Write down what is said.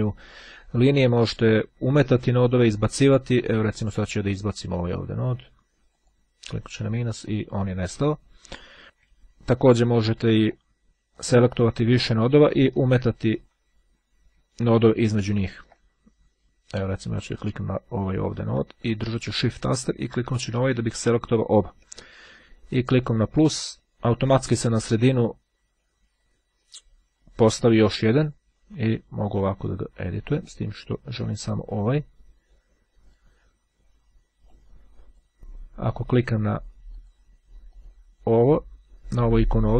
linije možete umetati nodove, izbacivati. Evo recimo sad ću da izbacim ovaj ovdje nod. Kliknuću na minus i on je nestao. Također možete i selektovati više nodova i umetati nodove između njih. Evo recimo ja ću kliknuti na ovaj ovdje nod i držat ću Shift taster i kliknut ću na ovaj da bih selektovao oba. I klikom na plus, automatski se na sredinu postavi još jedan i mogu ovako da ga editujem, s tim što želim samo ovaj. Ako klikam na ovo, na ovu ikonu ovdje,